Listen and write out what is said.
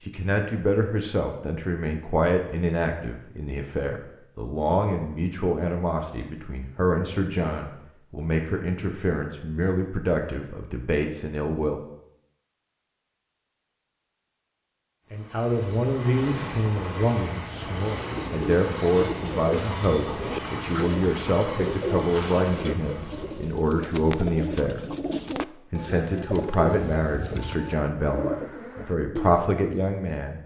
She cannot do better herself than to remain quiet and inactive in the affair. The long and mutual animosity between her and Sir John will make her interference merely productive of debates and ill will." And out of one of these came a rumbling snore. "I therefore advise and hope that you will yourself take the trouble of writing to him in order to open the affair. Consented to a private marriage with Sir John Belmont, a very profligate young man,